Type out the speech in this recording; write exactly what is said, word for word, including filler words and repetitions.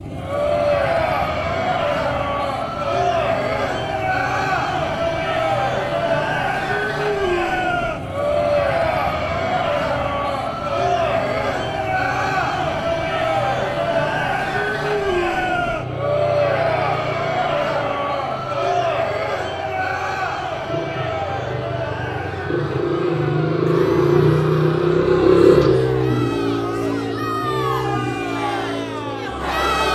(no speech)